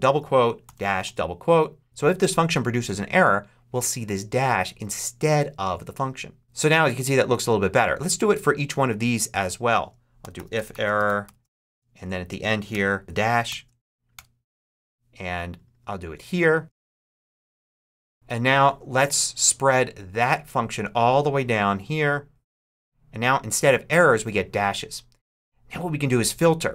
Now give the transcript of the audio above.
double quote, dash, double quote. So if this function produces an error we'll see this dash instead of the function. So now you can see that looks a little bit better. Let's do it for each one of these as well. I'll do if error and then at the end here the dash. And I'll do it here. And now let's spread that function all the way down here. And now instead of errors we get dashes. Now what we can do is filter.